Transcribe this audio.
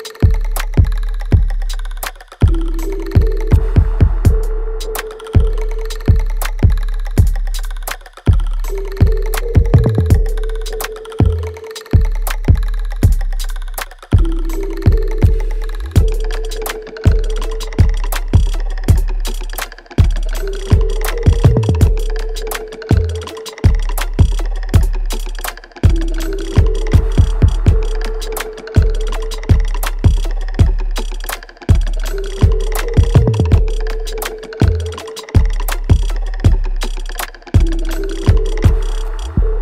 (no speech)